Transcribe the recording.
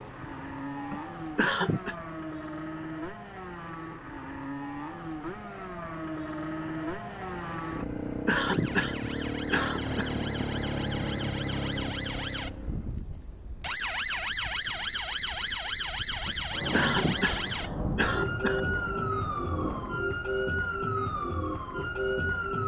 (no speech)